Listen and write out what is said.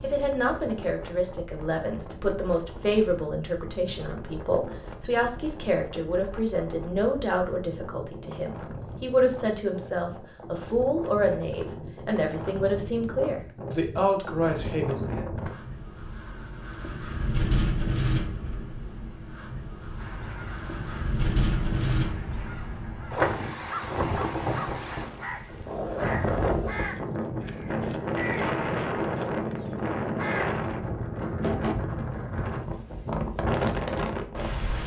If it had not been a characteristic of Levin's to put the most favorable interpretation on people, Sviazhsky's character would have presented no doubt or difficulty to him. He would have said to himself, "A fool or a knave," and everything would have seemed clear. The alt cries heavily.